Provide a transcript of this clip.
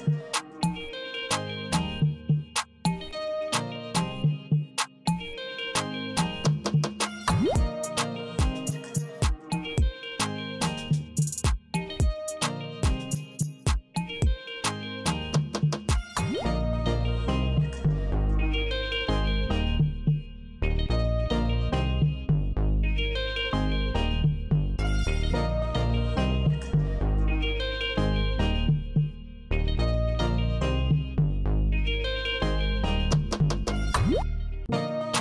(no speech)